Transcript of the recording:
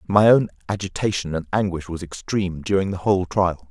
My own agitation and anguish was extreme during the whole trial.